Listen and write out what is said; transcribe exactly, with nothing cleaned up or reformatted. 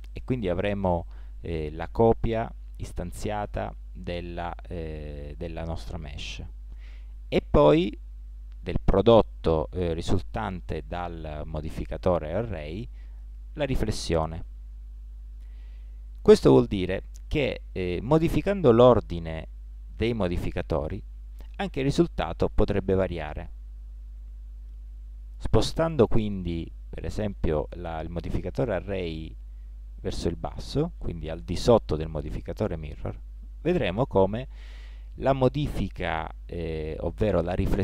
e quindi avremo eh, la copia istanziata della, eh, della nostra mesh, e poi del prodotto eh, risultante dal modificatore array la riflessione. Questo vuol dire che eh, modificando l'ordine dei modificatori anche il risultato potrebbe variare. Spostando quindi per esempio la, il modificatore array verso il basso, quindi al di sotto del modificatore mirror, vedremo come la modifica, eh, ovvero la riflessione